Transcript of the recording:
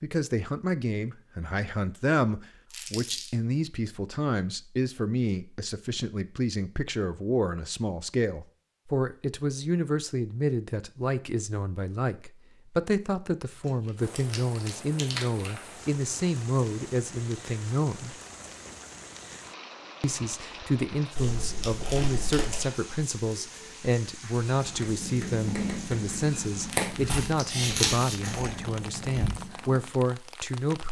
because they hunt my game and I hunt them, which in these peaceful times is for me a sufficiently pleasing picture of war on a small scale. For it was universally admitted that like is known by like, but they thought that the form of the thing known is in the knower in the same mode as in the thing known. Species to the influence of only certain separate principles, and were not to receive them from the senses, it would not need the body in order to understand. Wherefore, to know